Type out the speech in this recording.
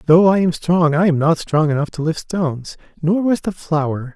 Though I am strong, I am not strong enough to lift stones, nor was the flower.